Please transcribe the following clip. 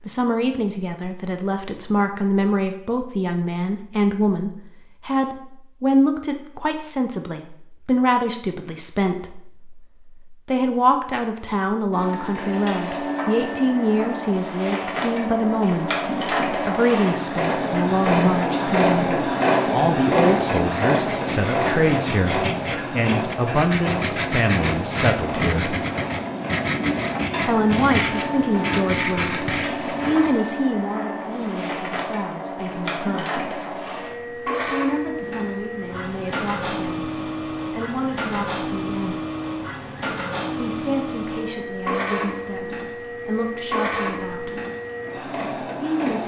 The summer evening together that had left its mark on the memory of both the young man and woman had, when looked at quite sensibly, been rather stupidly spent. They had walked out of town along a country road. The 18 years he has lived seemed but a moment, a breathing space in the long march ahead. All the old soldiers set up trades here, and abundant families settled here. Ellen White was thinking of George Willard, even as he wandered gloomily through the crowds thinking of her. She remembered the summer evening when they had walked together, and wanted to walk with him again. He stamped impatiently on the wooden steps and looked sharply about. Even as